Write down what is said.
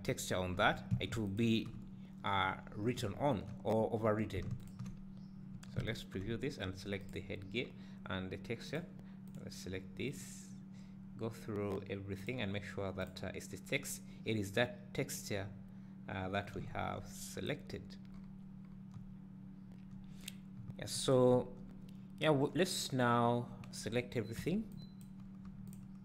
texture on that, it will be written on or overwritten. So let's preview this and select the headgear and the texture. Let's select this, go through everything and make sure that it's the text. It is that texture that we have selected. Yeah, so yeah, let's now select everything